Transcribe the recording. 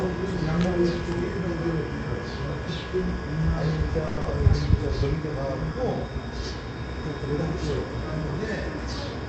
(no speech)